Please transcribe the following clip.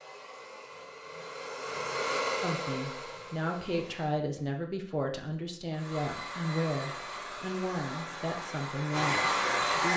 Something. Now Kate tried as never before to understand what and where and why that something was.